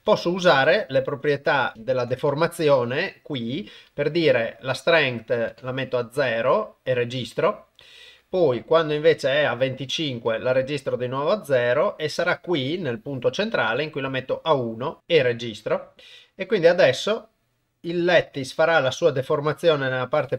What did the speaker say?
posso usare le proprietà della deformazione qui per dire la strength la metto a 0 e registro, poi quando invece è a 25 la registro di nuovo a 0 e sarà qui nel punto centrale in cui la metto a 1 e registro. E quindi adesso il Lattice farà la sua deformazione nella parte